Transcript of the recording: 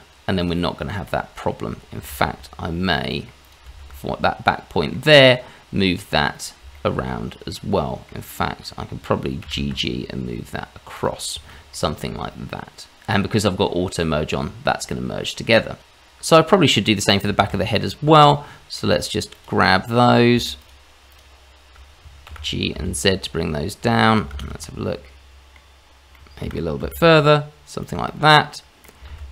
and then we're not going to have that problem. In fact, I may, for that back point there, move that around as well. In fact, I can probably GG and move that across, something like that. And because I've got auto merge on, that's going to merge together. So I probably should do the same for the back of the head as well. So let's just grab those, G and Z to bring those down. Let's have a look, maybe a little bit further, something like that.